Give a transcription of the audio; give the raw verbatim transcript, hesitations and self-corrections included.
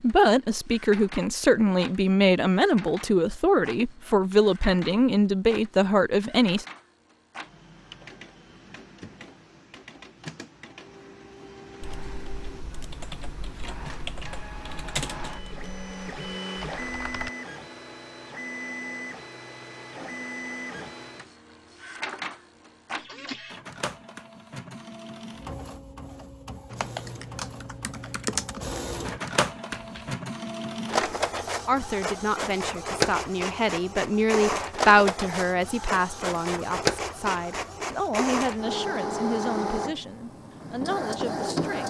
but a speaker who can certainly be made amenable to authority for vilipending in debate the heart of any Arthur did not venture to stop near Hetty, but merely bowed to her as he passed along the opposite side. Oh, he had an assurance in his own position, a knowledge of the strength